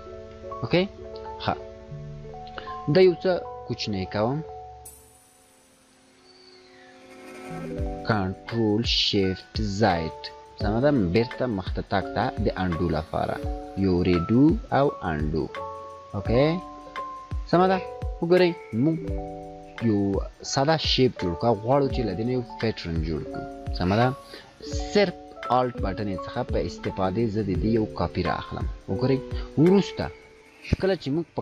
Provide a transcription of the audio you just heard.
اوکې ها دا یو څه کوچنی کوم کنټرول شیفت زائد زموږ بیرته مخته تاک ته د انډو لپاره یو ریډو او انډو اوکې سمه وګورئ موږ یو ساده شیپ جوړ کړو غواړو چې له دې نه یو پیټرن جوړ کړو سمه ده صرف الټ بټن څخه په استفادې زه د دې یو کاپي راخلم وګورئ وروسته کله چې موږ په